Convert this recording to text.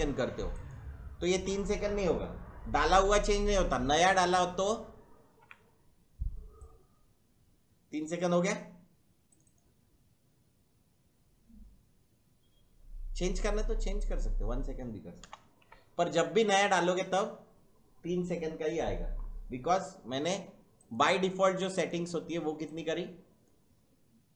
करते हो तो ये 3 सेकंड नहीं होगा, डाला हुआ चेंज नहीं होता, नया डाला हो तो 3 सेकंड हो गया। चेंज करना तो चेंज कर सकते हो, 1 सेकंड भी कर सकते हो, पर जब भी नया डालोगे तब 3 सेकंड का ही आएगा, बिकॉज मैंने बाय डिफॉल्ट जो सेटिंग्स होती है वो कितनी करी,